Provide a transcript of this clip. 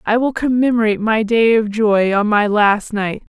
I will commemorate my day of joy on my last night.